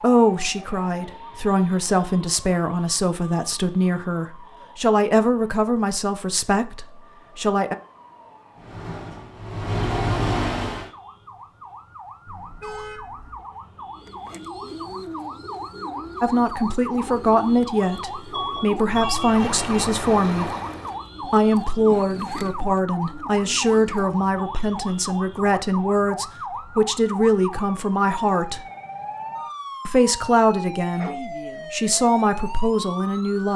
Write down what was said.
"Oh," she cried, throwing herself in despair on a sofa that stood near her. "Shall I ever recover my self-respect? Shall I..." "I've not completely forgotten it yet. May perhaps find excuses for me." I implored her pardon. I assured her of my repentance and regret in words which did really come from my heart. Her face clouded again. She saw my proposal in a new light.